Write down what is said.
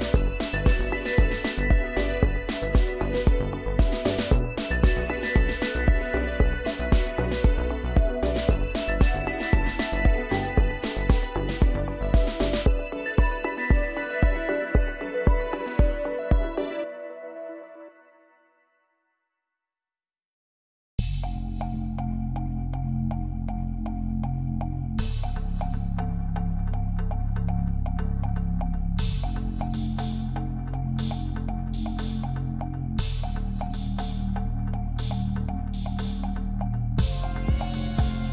(no speech)